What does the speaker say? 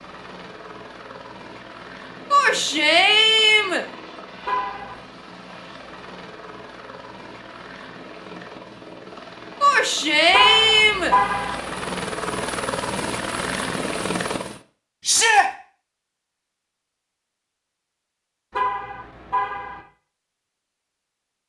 For shame! For shame! Shit!